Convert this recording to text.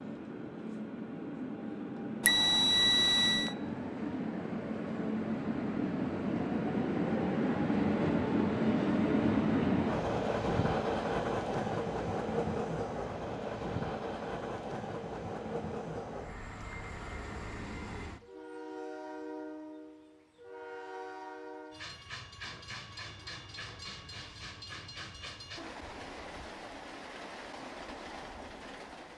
(no speech)